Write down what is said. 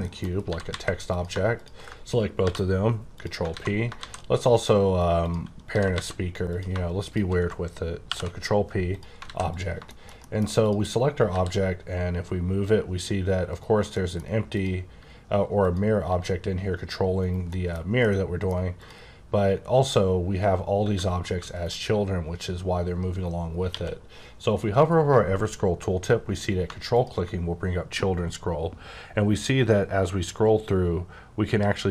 the cube like a text object. Select both of them, Control P. Let's also parent a speaker, let's be weird with it. So Control P, object. And so we select our object, and if we move it, we see that of course there's an empty or a mirror object in here controlling the mirror that we're doing. But also we have all these objects as children, which is why they're moving along with it. So if we hover over our Everscroll tooltip, we see that control clicking will bring up children scroll. And we see that as we scroll through, we can actually